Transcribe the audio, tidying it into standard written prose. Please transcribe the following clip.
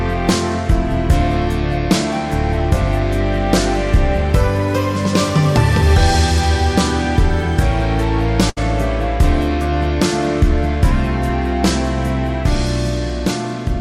(no speech)